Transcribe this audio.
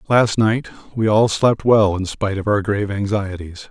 Last night, we all slept well in spite of our grave anxieties.